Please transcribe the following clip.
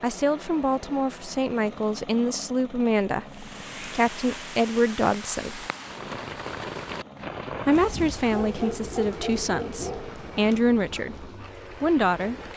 I sailed from Baltimore for St. Michael's in the sloop Amanda, Captain Edward Dodson. My master's family consisted of 2 sons, Andrew and Richard, 1 daughter,